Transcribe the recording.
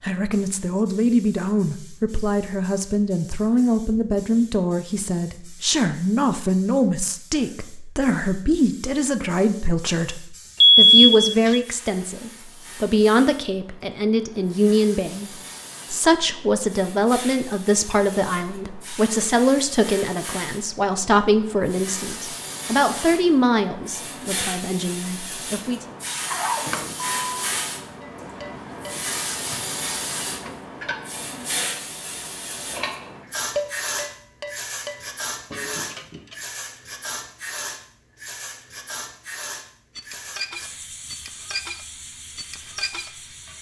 "I reckon it's the old lady be down," replied her husband, and throwing open the bedroom door, he said, "Sure enough, and no mistake. There her be, dead as a dried pilchard." The view was very extensive, but beyond the cape it ended in Union Bay. Such was the development of this part of the island, which the settlers took in at a glance while stopping for an instant. "About 30 miles, replied the engineer. "If we...